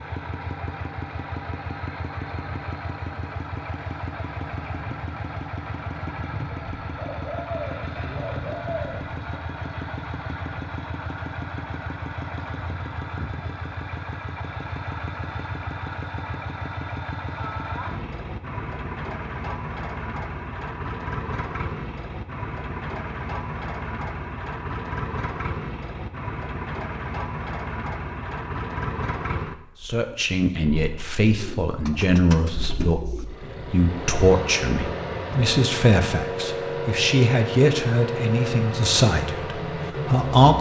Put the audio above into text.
Searching and yet faithful and generous look, you torture me. Mrs. Fairfax, if she had yet heard anything decided, her aunt